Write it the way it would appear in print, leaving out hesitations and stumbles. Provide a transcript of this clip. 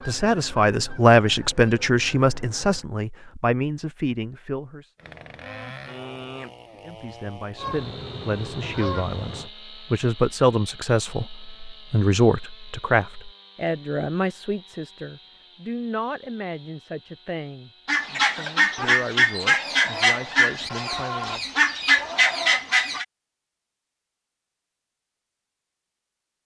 To satisfy this lavish expenditure, she must incessantly, by means of feeding, fill her and empties them by spinning lettuce and shoe violence, which is but seldom successful, and resort to craft. Edra, my sweet sister, do not imagine such a thing. Here I resort to the isolation and cleanliness.